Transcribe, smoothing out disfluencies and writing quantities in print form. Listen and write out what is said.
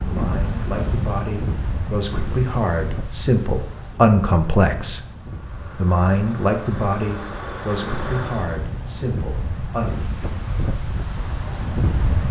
mind, like the body, grows quickly hard, simple, uncomplex. The mind, like the body, grows quickly hard, simple, uncomplex.